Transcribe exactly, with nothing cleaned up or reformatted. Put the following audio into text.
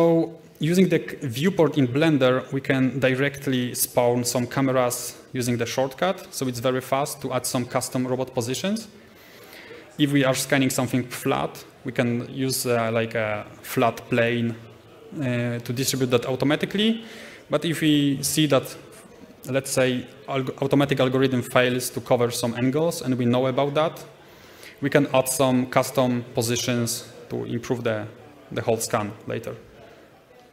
So using the viewport in Blender, we can directly spawn some cameras using the shortcut. So it's very fast to add some custom robot positions. If we are scanning something flat, we can use uh, like a flat plane uh, to distribute that automatically. But if we see that, let's say, alg automatic algorithm fails to cover some angles, and we know about that, we can add some custom positions to improve the, the whole scan later.